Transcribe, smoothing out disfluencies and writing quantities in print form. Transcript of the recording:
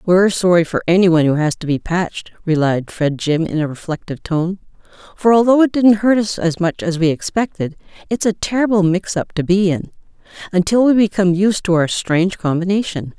"We're sorry for anyone who has to be patched," relied Fred Jim in a reflective tone. "For although it didn't hurt us as much as we expected, it's a terrible mix-up to be in, until we become used to our strange combination.